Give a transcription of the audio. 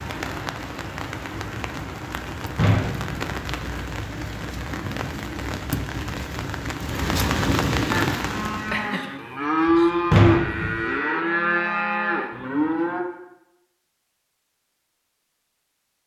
(no speech)